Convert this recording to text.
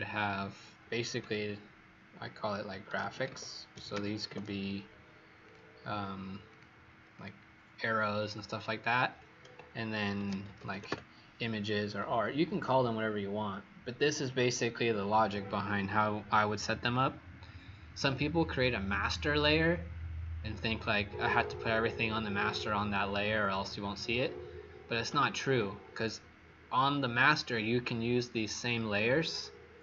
have basically, I call it like graphics. So these could be like arrows and stuff like that, and then like images or art. You can call them whatever you want, but this is basically the logic behind how I would set them up. Some people create a master layer and think like I have to put everything on the master on that layer or else you won't see it, but it's not true, because on the master you can use these same layers